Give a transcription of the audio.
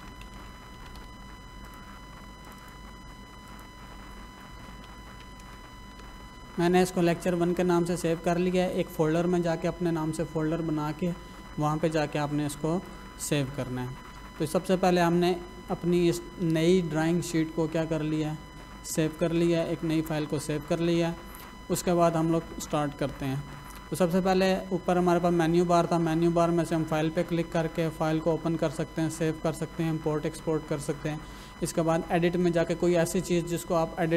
मैंने इसको लेक्चर 1 के नाम से सेव कर लिया है। एक फ़ोल्डर में जाके अपने नाम से फ़ोल्डर बना के वहाँ पे जाके आपने इसको सेव करना है। तो सबसे पहले हमने अपनी इस नई ड्राइंग शीट को क्या कर लिया है, सेव कर लिया है, एक नई फ़ाइल को सेव कर लिया है। उसके बाद हम लोग स्टार्ट करते हैं। तो सबसे पहले ऊपर हमारे पास मेन्यू बार था, मेन्यू बार में से हम फाइल पे क्लिक करके फ़ाइल को ओपन कर सकते हैं, सेव कर सकते हैं, इंपोर्ट एक्सपोर्ट कर सकते हैं। इसके बाद एडिट में जाके कोई ऐसी चीज़ जिसको आप एडिट